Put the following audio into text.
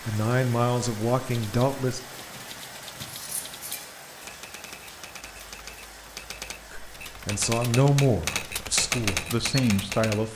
The 9 miles of walking doubtless and saw no more of school. The same style of